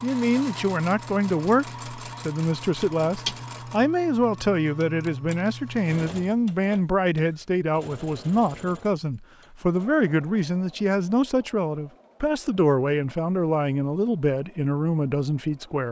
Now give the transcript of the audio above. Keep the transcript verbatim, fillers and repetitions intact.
"You mean that you are not going to work?" said the mistress at last. "I may as well tell you that it has been ascertained that the young man Bridehead stayed out with was not her cousin, for the very good reason that she has no such relative." We passed the doorway, and found her lying in a little bed in a room a dozen feet square.